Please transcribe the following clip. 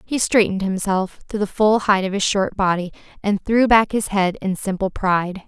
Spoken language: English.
He straightened himself to the full height of his short body and threw back his head in simple pride.